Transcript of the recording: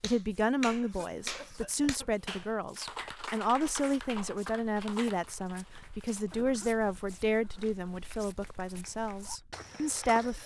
It had begun among the boys, but soon spread to the girls, and all the silly things that were done in Avonlea that summer, because the doers thereof were dared to do them, would fill a book by themselves. One stab of